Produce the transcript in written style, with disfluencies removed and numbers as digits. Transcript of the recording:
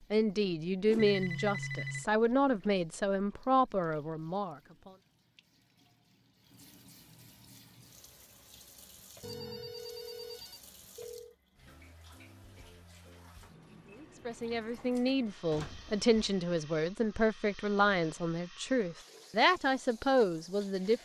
Indeed, you do me injustice. I would not have made so improper a remark upon... Expressing everything needful, attention to his words, and perfect reliance on their truth. That, I suppose, was the difference.